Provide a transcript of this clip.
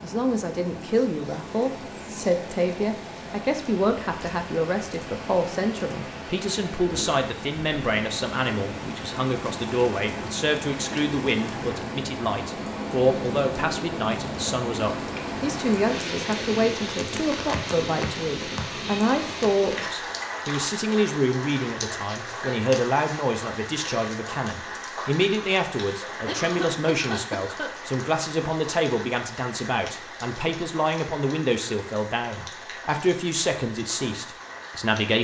As long as I didn't kill you, Raffle, said Tavia, I guess we won't have to have you arrested for false entering. Peterson pulled aside the thin membrane of some animal which was hung across the doorway and served to exclude the wind but admitted light, for although past midnight the sun was up. These two youngsters have to wait until 2 o'clock for a bite to eat, and I thought... He was sitting in his room reading at the time when he heard a loud noise like the discharge of a cannon. Immediately afterwards, a tremulous motion was felt, some glasses upon the table began to dance about, and papers lying upon the windowsill fell down. After a few seconds it ceased. Its navigator